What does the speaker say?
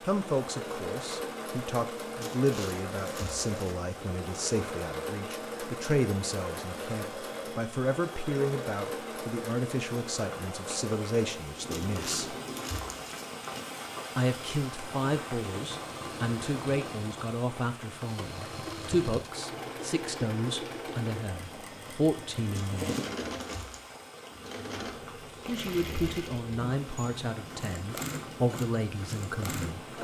Some folks, of course, who talk glibly about a simple life when it is safely out of reach, betray themselves in camp by forever peering about for the artificial excitements of civilization which they miss. I have killed 5 boars, and 2 great ones got off after falling. 2 bucks, 6 does, and a hare. 14 in all. Usually repeated on 9 parts out of 10 of the ladies in company.